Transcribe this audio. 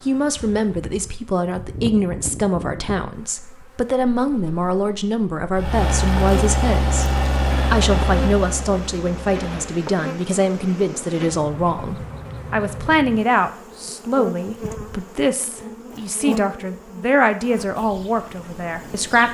You must remember that these people are not the ignorant scum of our towns, but that among them are a large number of our best and wisest heads. I shall fight no less staunchly when fighting has to be done, because I am convinced that it is all wrong. I was planning it out, slowly, but this... You see, Doctor, their ideas are all warped over there. The scrap